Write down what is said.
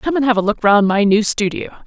Come and have a look around my new studio.